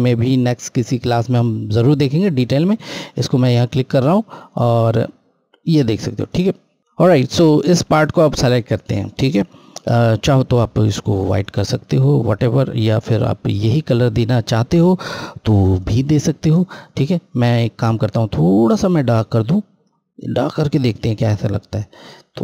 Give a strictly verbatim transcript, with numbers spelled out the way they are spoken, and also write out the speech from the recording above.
में भी नेक्स्ट किसी क्लास में हम ज़रूर देखेंगे डिटेल में। इसको मैं यहाँ क्लिक कर रहा हूँ और ये देख सकते हो, ठीक है। ऑलराइट, सो इस पार्ट को आप सेलेक्ट करते हैं, ठीक है। Uh, चाहो तो आप इसको वाइट कर सकते हो व्हाटएवर, या फिर आप यही कलर देना चाहते हो तो भी दे सकते हो, ठीक है। मैं एक काम करता हूँ, थोड़ा सा मैं डार्क कर दूँ, डार्क करके देखते हैं क्या ऐसा लगता है। तो